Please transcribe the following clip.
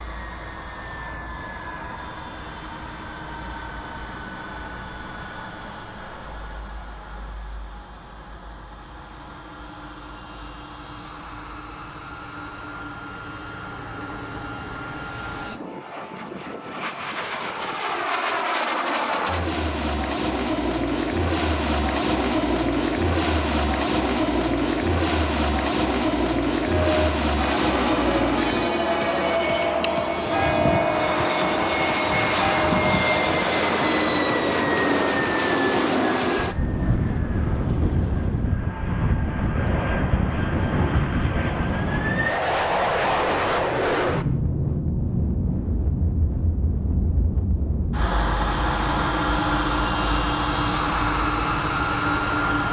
(no speech)